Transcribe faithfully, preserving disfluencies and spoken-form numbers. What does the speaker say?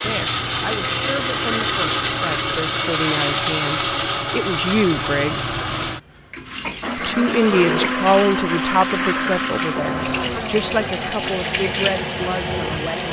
There, I was sure of it from the first, cried Chris, holding out his hand. It was you, Briggs. Two Indians crawling to the top of the cliff over there, just like a couple of big red slugs on a wet